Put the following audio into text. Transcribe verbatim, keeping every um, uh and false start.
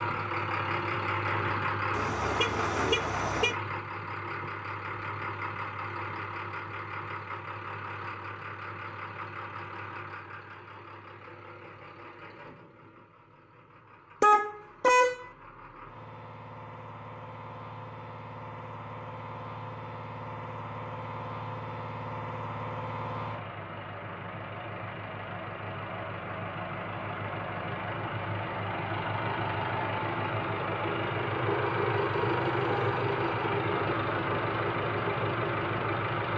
(no speech)